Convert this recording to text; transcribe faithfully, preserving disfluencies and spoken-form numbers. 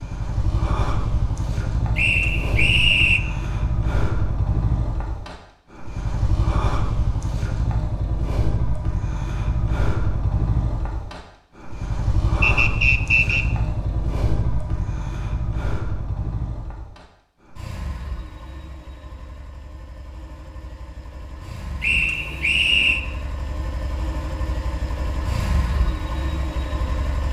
(no speech)